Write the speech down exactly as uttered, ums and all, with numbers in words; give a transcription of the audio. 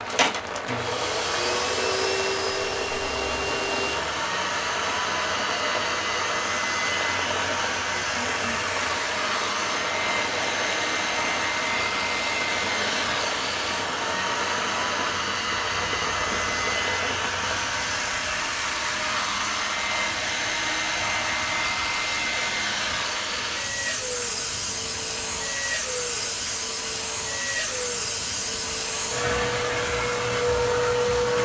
(no speech)